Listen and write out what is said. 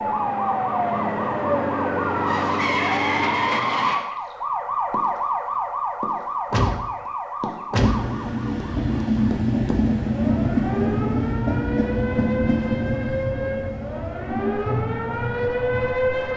(no speech)